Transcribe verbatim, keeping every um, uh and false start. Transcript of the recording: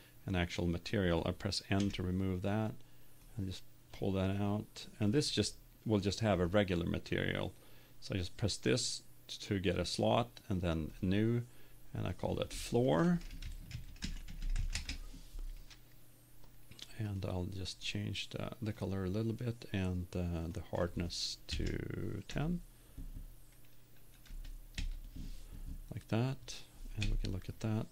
an actual material. I press N to remove that and just pull that out, and this just will just have a regular material. So I just press this to get a slot, and then new, and I call that floor. And I'll just change the, the color a little bit, and uh, the hardness to ten, like that. And we can look at that.